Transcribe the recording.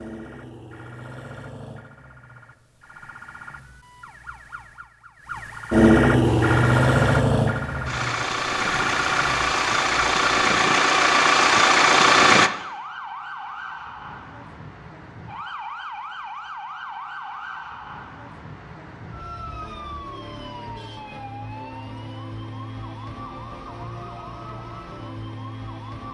(no speech)